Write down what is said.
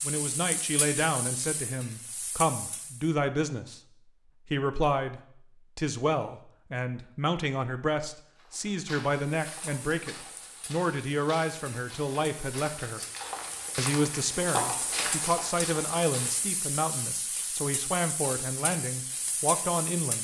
When it was night, she lay down and said to him, "Come, do thy business." He replied, "'Tis well," and, mounting on her breast, seized her by the neck and brake it, nor did he arise from her till life had left her. As he was despairing, he caught sight of an island steep and mountainous, so he swam for it and landing, walked on inland